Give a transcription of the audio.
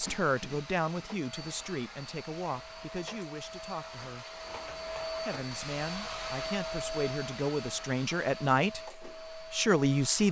asked her to go down with you to the street and take a walk because you wish to talk to her. Heavens, man, I can't persuade her to go with a stranger at night. Surely you see